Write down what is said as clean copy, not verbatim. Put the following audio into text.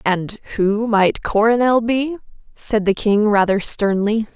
"And who might Coronel be?" said the king rather sternly.